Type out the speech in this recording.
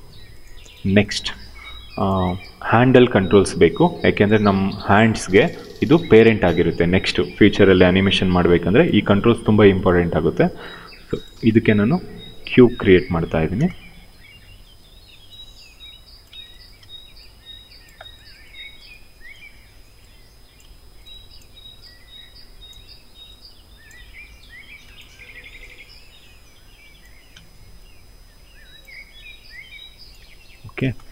Next handle controls ಬೇಕು, ಯಾಕೆಂದರೆ ನಮ್ಮ ಹ್ಯಾಂಡ್ಸ್ಗೆ ಇದು ಪೇರೆಂಟ್ ಆಗಿರುತ್ತೆ. ನೆಕ್ಸ್ಟು ಫ್ಯೂಚರಲ್ಲಿ ಅನಿಮೇಷನ್ ಮಾಡಬೇಕಂದ್ರೆ ಈ ಕಂಟ್ರೋಲ್ಸ್ ತುಂಬ ಇಂಪಾರ್ಟೆಂಟ್ ಆಗುತ್ತೆ. ಸೊ ಇದಕ್ಕೆ ನಾನು ಕ್ಯೂಬ್ ಕ್ರಿಯೇಟ್ ಮಾಡ್ತಾ ಇದ್ದೀನಿ. ಓಕೆ,